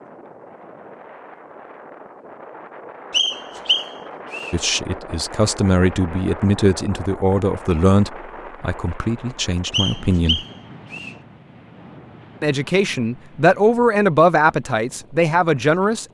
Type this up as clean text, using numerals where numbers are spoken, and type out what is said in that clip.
which it is customary to be admitted into the order of the learned, I completely changed my opinion. Education, that over and above appetites, they have a generous